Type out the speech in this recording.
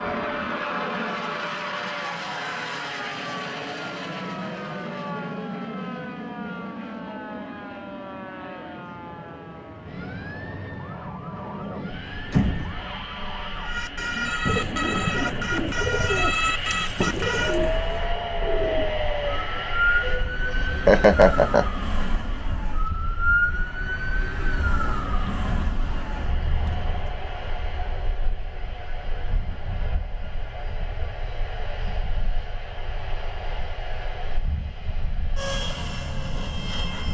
(no speech)